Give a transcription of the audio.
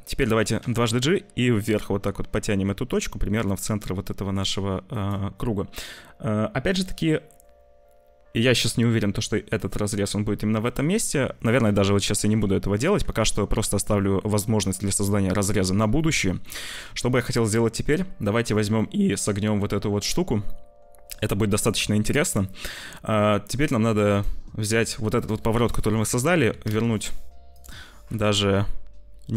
Теперь давайте дважды G и вверх вот так вот потянем эту точку примерно в центр вот этого нашего круга. Опять же таки, я сейчас не уверен, что этот разрез он будет именно в этом месте. Наверное, даже вот сейчас я не буду этого делать. Пока что просто оставлю возможность для создания разреза на будущее. Что бы я хотел сделать теперь? Давайте возьмем и согнем вот эту вот штуку. Это будет достаточно интересно. Теперь нам надо взять вот этот вот поворот, который мы создали, вернуть даже